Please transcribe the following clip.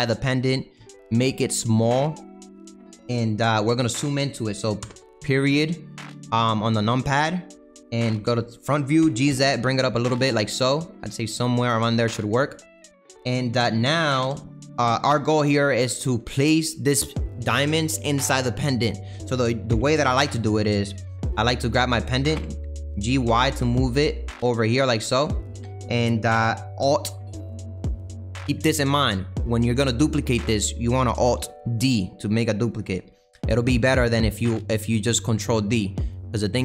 the pendant, make it small, and we're gonna zoom into it. So period on the numpad, and go to front view, GZ, bring it up a little bit like so. I'd say somewhere around there should work. And now our goal here is to place this diamonds inside the pendant. So the way that I like to do it is I like to grab my pendant, GY to move it over here like so, and Alt. Keep this in mind. When you're gonna duplicate this, you want to Alt D to make a duplicate. It'll be better than if you just Control D, because the thing